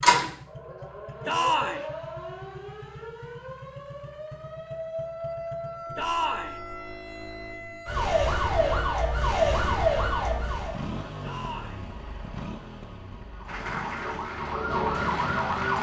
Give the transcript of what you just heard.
Die! Die!